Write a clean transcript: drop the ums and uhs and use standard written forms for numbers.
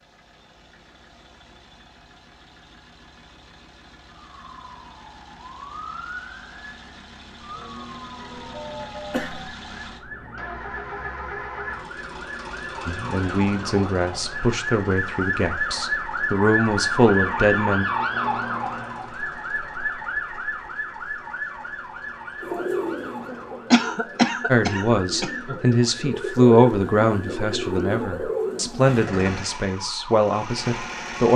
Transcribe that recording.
When weeds and grass pushed their way through the gaps, the room was full of dead men. Tired he was, and his feet flew over the ground faster than ever, splendidly into space, while opposite,